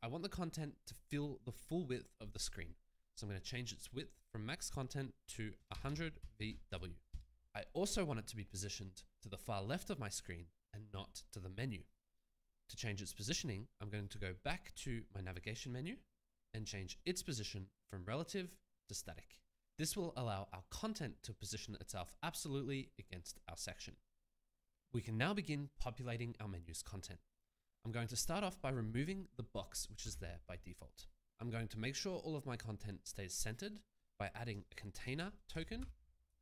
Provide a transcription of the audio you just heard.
I want the content to fill the full width of the screen. So I'm going to change its width from max content to 100 VW. I also want it to be positioned to the far left of my screen and not to the menu. To change its positioning, I'm going to go back to my navigation menu and change its position from relative to static. This will allow our content to position itself absolutely against our section. We can now begin populating our menu's content. I'm going to start off by removing the box which is there by default. I'm going to make sure all of my content stays centered by adding a container token